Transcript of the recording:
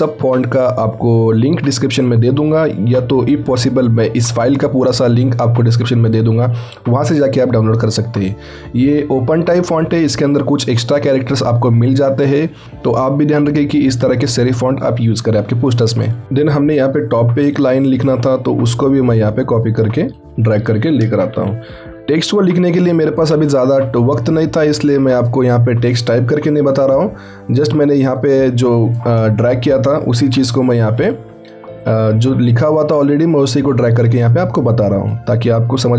सब फॉन्ट का आपको लिंक डिस्क्रिप्शन में दे दूंगा, या तो इफ़ पॉसिबल मैं इस फाइल का पूरा सा लिंक आपको डिस्क्रिप्शन में दे दूंगा, वहाँ से जाके आप डाउनलोड कर सकते हैं। ये ओपन टाइप फॉन्ट है, इसके अंदर कुछ एक्स्ट्रा कैरेक्टर्स आपको मिल जाते हैं, तो आप भी ध्यान रखें कि इस तरह के सेरिफ फॉन्ट आप यूज़ करें आपके पोस्टर्स में। देन हमने यहाँ पे टॉप पे एक लाइन लिखना था, तो उसको भी मैं यहाँ पे कॉपी करके ड्रैग करके लेकर आता हूँ। टेक्स्ट को लिखने के लिए मेरे पास अभी ज़्यादा वक्त नहीं था, इसलिए मैं आपको यहाँ पे टेक्स्ट टाइप करके नहीं बता रहा हूँ। जस्ट मैंने यहाँ पे जो ड्रैग किया था उसी चीज़ को मैं यहाँ पे जो लिखा हुआ था ऑलरेडी, मैं उसी को ड्रैग करके यहाँ पे आपको बता रहा हूँ, ताकि आपको समझ